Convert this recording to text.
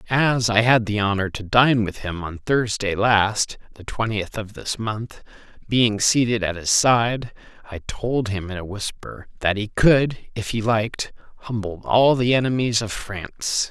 As I had the honor to dine with him on Thursday last, the 20th of this month, being seated at his side, I told him in a whisper that he could, if he liked, humble all the enemies of France.